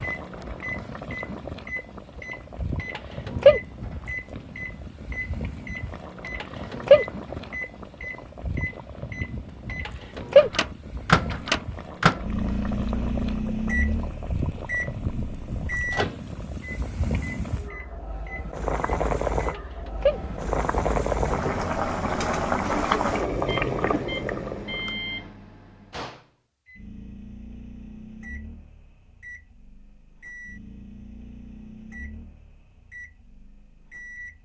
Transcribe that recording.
(no speech)